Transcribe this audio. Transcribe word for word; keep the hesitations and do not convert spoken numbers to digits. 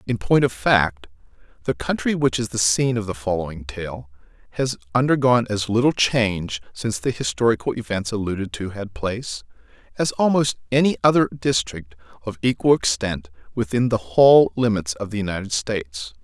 In point of fact, the country which is the scene of the following tale has undergone as little change since the historical events alluded to had place as almost any other district of equal extent within the whole limits of the United States.